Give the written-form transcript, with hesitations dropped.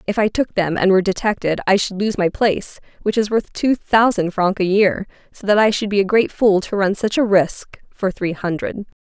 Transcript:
If I took them and were detected, I should lose my place, which is worth 2,000 francs a year, so that I should be a great fool to run such a risk for 300.